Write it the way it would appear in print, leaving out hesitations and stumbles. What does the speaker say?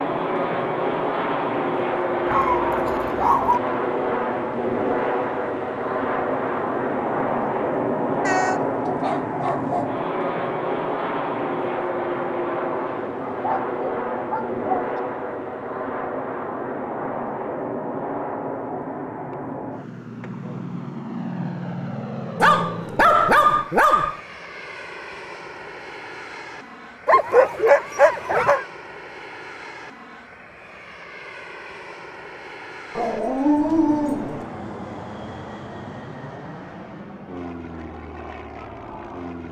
(no speech)